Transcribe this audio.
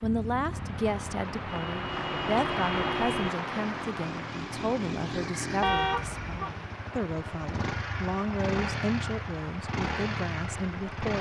When the last guest had departed, Beth got her cousins and Kenneth together and told them of her discovery of the spot. The road followed, long rows and short rows, with good grass and with poor